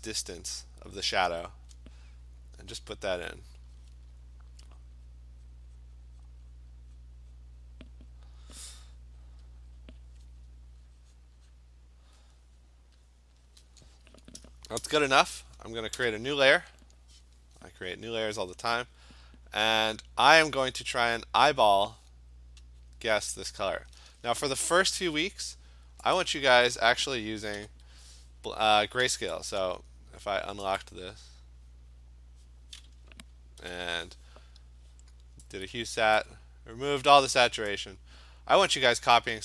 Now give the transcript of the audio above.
distance of the shadow and just put that in. That's good enough. I'm going to create a new layer. I create new layers all the time. And I am going to try and eyeball guess this color. Now for the first few weeks, I want you guys actually using grayscale. So if I unlocked this and did a hue sat, removed all the saturation, I want you guys copying